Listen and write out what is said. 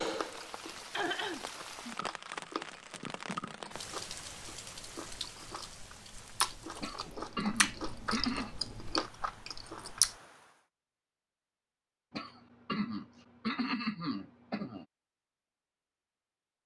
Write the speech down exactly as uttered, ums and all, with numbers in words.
(no speech)